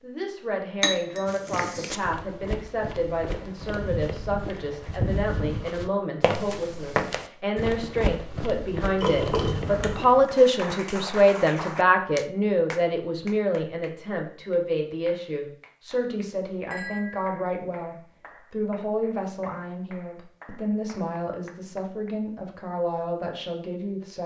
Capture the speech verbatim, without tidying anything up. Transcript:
This red herring drawn across the path had been accepted by the conservative suffragists evidently in a moment of hopelessness, and their strength put behind it, but the politicians who persuade them to back it knew that it was merely an attempt to evade the issue. "Certes," said he, "I thank God right well. Through the holy vessel I am healed. Within this mile is the suffragan of Carlisle that shall give you the sack."